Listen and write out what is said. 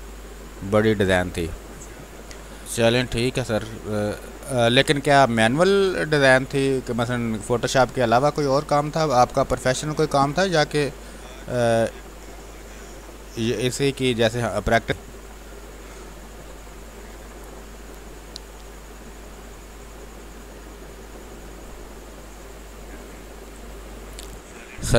बड़ी डिज़ाइन थी। चलें ठीक है सर। लेकिन क्या मैनुअल डिज़ाइन थी कि मसलन फ़ोटोशॉप के अलावा कोई और काम था आपका, प्रोफेशनल कोई काम था या कि इसी की जैसे प्रैक्टिस?